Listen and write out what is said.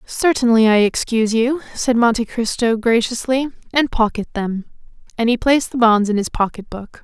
"Certainly I excuse you," said Monte Cristo graciously, "and pocket them." And he placed the bonds in his pocketbook.